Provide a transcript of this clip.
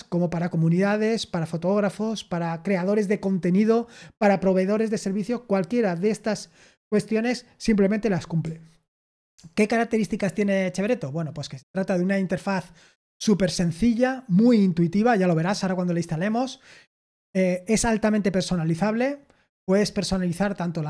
como para comunidades, para fotógrafos, para creadores de contenido, para proveedores de servicios, cualquiera de estas cuestiones simplemente las cumple. ¿Qué características tiene Chevreto? Bueno, pues que se trata de una interfaz súper sencilla, muy intuitiva, ya lo verás ahora cuando la instalemos. Es altamente personalizable, puedes personalizar tanto